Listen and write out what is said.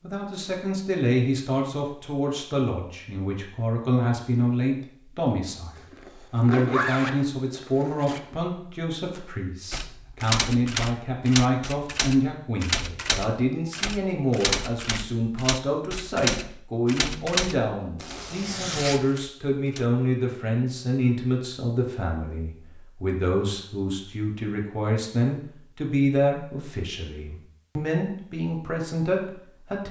Without a second's delay he starts off towards the lodge in which Coracle has been of late domiciled, under the guidance of its former occupant, Joseph Preece, accompanied by Captain Ryecroft and Jack Wingate. "I didn't see any more, as we soon passed out of sight, going on down." These have orders to admit only the friends and intimates of the family, with those whose duty requires them to be there officially. Men being presented, at